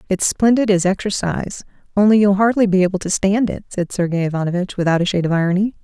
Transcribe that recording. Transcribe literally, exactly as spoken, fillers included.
It's splendid as exercise, only you'll hardly be able to stand it, said Sergei Ivanovich without a shade of irony.